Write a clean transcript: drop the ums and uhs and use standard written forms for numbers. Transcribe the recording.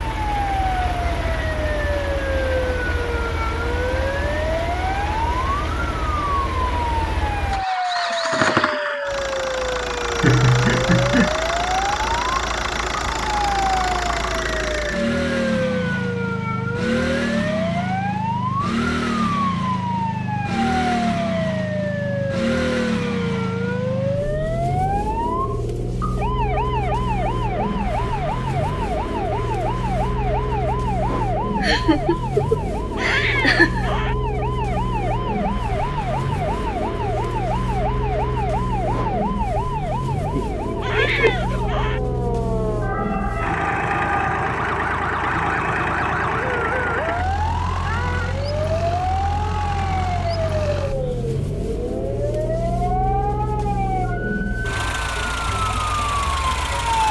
(no speech)